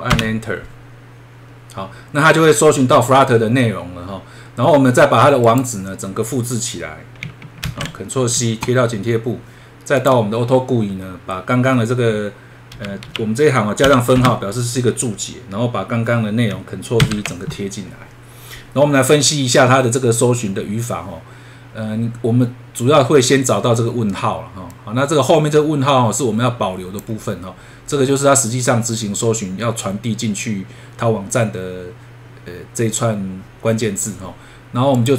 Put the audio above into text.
按 Enter， 好，那它就会搜寻到 Flutter 的内容了哈。然后我们再把它的网址呢整个复制起来，好 ，Ctrl C 贴到剪贴簿，再到我们的 Auto GUI 呢，把刚刚的这个我们这一行加上分号，表示是一个注解，然后把刚刚的内容 Ctrl V 整个贴进来。然后我们来分析一下它的这个搜寻的语法哈。我们主要会先找到这个问号了哈。好，那这个后面这个问号是我们要保留的部分哈。这个就是它实际上执行搜寻要传递进去它网站的这一串关键字哈。然后我们就